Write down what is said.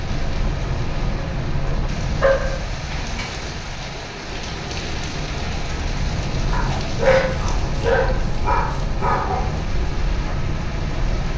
(no speech)